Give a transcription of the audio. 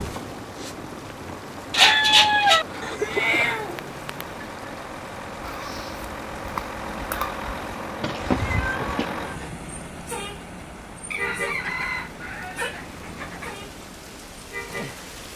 (no speech)